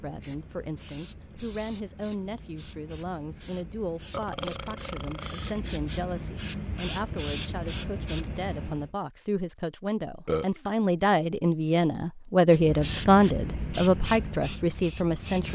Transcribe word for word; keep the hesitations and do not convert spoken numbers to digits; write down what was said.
Braddon, for instance, who ran his own nephew through the lungs in a duel fought in a paroxysm of sentient jealousy, and afterwards shot his coachman dead upon the box through his coach window, and finally died in Vienna, whither he had absconded, of a pike thrust received from a sentry